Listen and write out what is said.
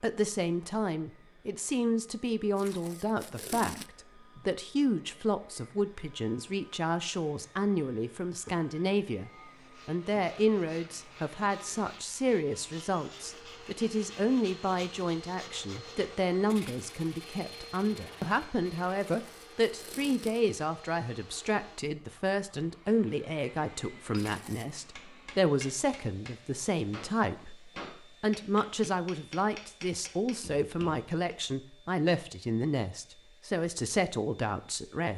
At the same time, it seems to be beyond all doubt the fact that huge flocks of wood pigeons reach our shores annually from Scandinavia, and their inroads have had such serious results that it is only by joint action that their numbers can be kept under. It happened, however, that 3 days after I had abstracted the first and only egg I took from that nest, there was a second of the same type. And much as I would have liked this also for my collection, I left it in the nest, so as to set all doubts at rest.